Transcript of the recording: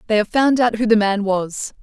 They have found out who the man was.